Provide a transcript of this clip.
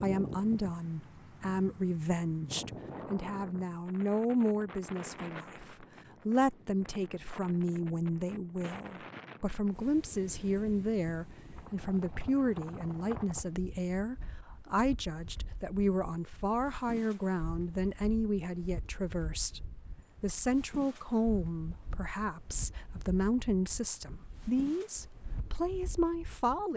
I am undone, am revenged, and have now no more business for life. Let them take it from me when they will. But from glimpses here and there, and from the purity and lightness of the air, I judged that we were on far higher ground than any we had yet traversed. The central comb, perhaps, of the mountain system. These? Plays my folly.